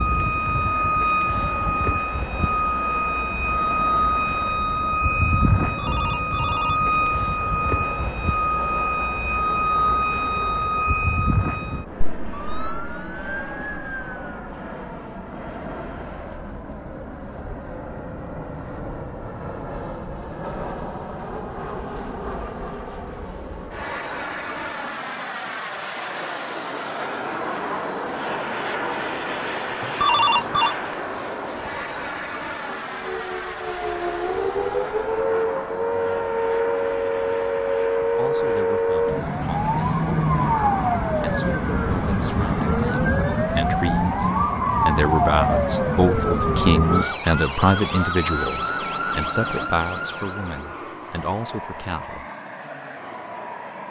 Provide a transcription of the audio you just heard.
Also, there were fountains of hot and cold water, and suitable buildings surrounding them, and trees. And there were baths, both of kings and of private individuals, and separate baths for women, and also for cattle.